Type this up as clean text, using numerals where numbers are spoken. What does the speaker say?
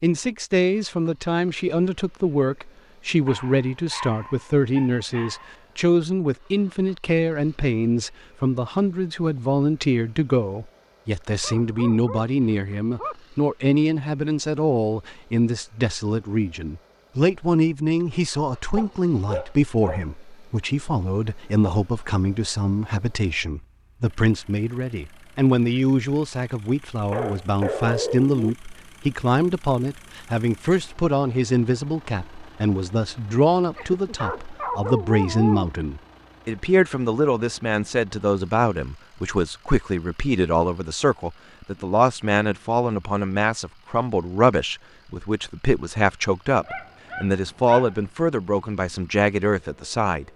In 6 days from the time she undertook the work, she was ready to start with 30 nurses, chosen with infinite care and pains from the hundreds who had volunteered to go. Yet there seemed to be nobody near him, nor any inhabitants at all in this desolate region. Late one evening he saw a twinkling light before him, which he followed in the hope of coming to some habitation. The prince made ready, and when the usual sack of wheat flour was bound fast in the loop, he climbed upon it, having first put on his invisible cap, and was thus drawn up to the top of the brazen mountain. It appeared from the little this man said to those about him, which was quickly repeated all over the circle, that the lost man had fallen upon a mass of crumbled rubbish with which the pit was half choked up, and that his fall had been further broken by some jagged earth at the side.